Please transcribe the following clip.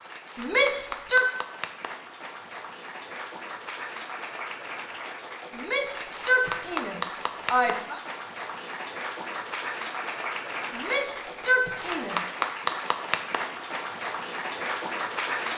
Mr. Penis. Mr. Penis.